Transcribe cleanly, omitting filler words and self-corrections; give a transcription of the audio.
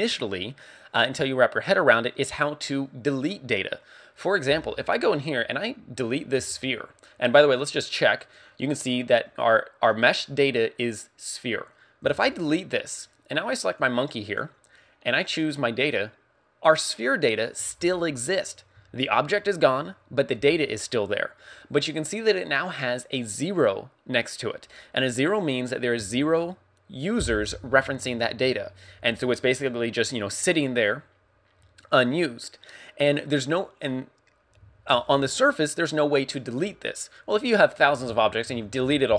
initially, until you wrap your head around it, is how to delete data. For example, if I go in here and I delete this sphere, and by the way, let's just check, you can see that our mesh data is sphere. But if I delete this, and now I select my monkey here, and I choose my data, our sphere data still exists. The object is gone, but the data is still there. But you can see that it now has a 0 next to it. And a 0 means that there is 0 users referencing that data. And so it's basically just, sitting there unused. And there's on the surface, there's no way to delete this. Well, if you have thousands of objects and you've deleted a